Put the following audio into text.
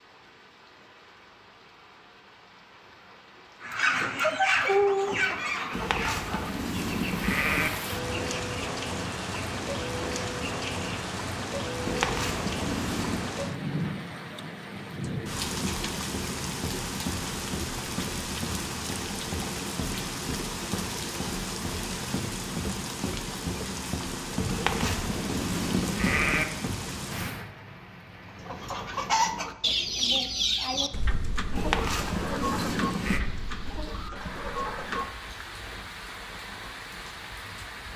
(no speech)